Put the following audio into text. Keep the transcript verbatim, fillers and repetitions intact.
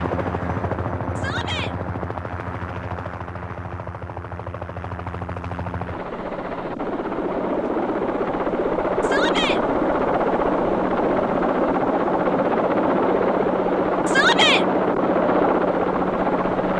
(no speech)